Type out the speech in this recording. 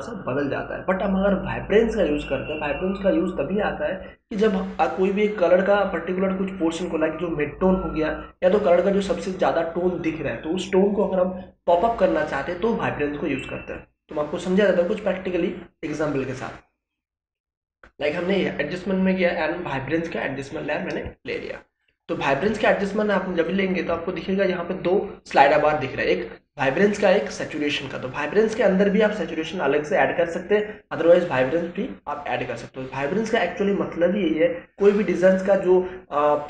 सब बदल जाता है। बट हम अगर वाइब्रेंस का यूज़ करते हैं, वाइब्रेंस का यूज़ तभी आता है कि जब कोई भी एक कलर का पर्टिकुलर कुछ पोर्शन को, लाइक जो मिड टोन हो गया या तो कलर का जो सबसे ज़्यादा टोन दिख रहा है, तो उस टोन को अगर हम पॉपअप करना चाहते हैं तो वाइब्रेंस को यूज़ करते हैं। तो मैं आपको समझा देता हूँ कुछ प्रैक्टिकली एग्जाम्पल के साथ। लाइक हमने एडजस्टमेंट में किया एंड वाइब्रेंस का एडजस्टमेंट लेयर मैंने ले लिया। तो वाइब्रेंस का एडजस्टमेंट आप जब लेंगे तो आपको दिखेगा यहाँ पे 2 स्लाइडर बार दिख रहा है, एक वाइब्रेंस का, एक सैचुरेशन का। तो वाइब्रेंस के अंदर भी आप सैचुरेशन अलग से ऐड कर सकते हैं, अदरवाइज वाइब्रेंस भी आप ऐड कर सकते हो। वाइब्रेंस का एक्चुअली मतलब ही यही है, कोई भी डिजाइन का जो